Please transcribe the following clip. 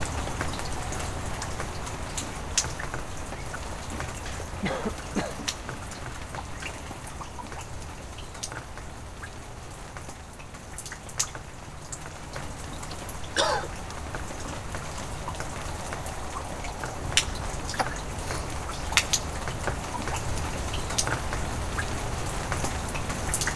(no speech)